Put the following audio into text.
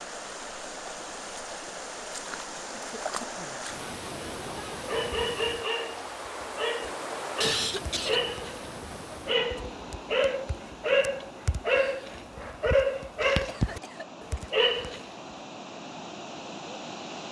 (no speech)